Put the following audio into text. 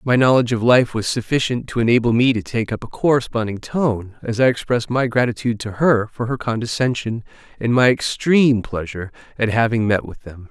My knowledge of life was sufficient to enable me to take up a corresponding tone as I expressed my gratitude to her for her condescension and my extreme pleasure at having met with them.